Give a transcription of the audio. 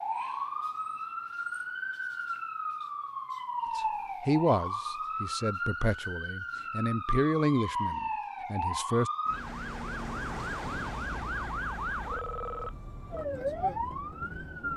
He was, he said perpetually, an imperial Englishman, and his first...